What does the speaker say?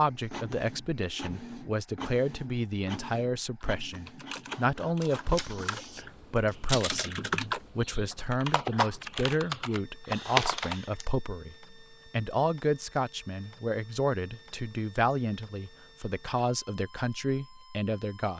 object of the expedition was declared to be the entire suppression, not only of popery, but of prelacy, which was termed the most bitter root and offspring of popery; and all good Scotchmen were exhorted to do valiantly for the cause of their country and of their God.